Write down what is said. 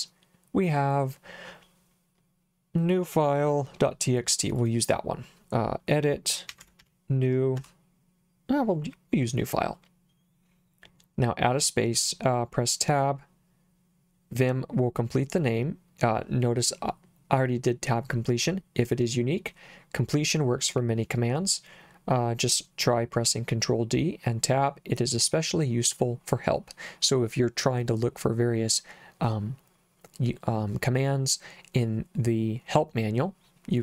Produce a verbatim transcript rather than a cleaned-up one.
we have new file.txt. We'll use that one. Uh, edit, new, uh, we'll use new file. Now add a space, uh, press tab. Vim will complete the name. Uh, notice I already did tab completion if it is unique. Completion works for many commands. Uh, just try pressing control D and tab. It is especially useful for help. So if you're trying to look for various um, um, commands in the help manual,